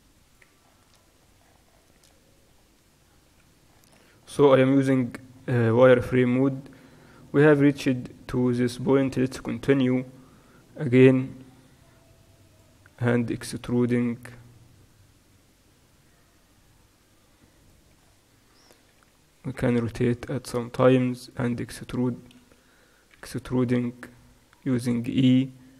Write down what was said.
So I am using wireframe mode. We have reached to this point. Let's continue again, hand extruding. We can rotate at some times and extruding using E